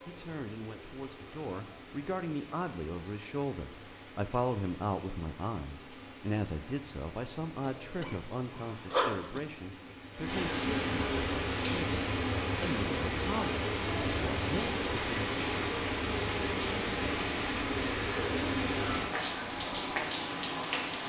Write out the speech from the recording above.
He turned and went towards the door, regarding me oddly over his shoulder. I followed him out with my eyes, and as I did so, by some odd trick of unconscious cerebration, there came swiftly to the table a movable collar.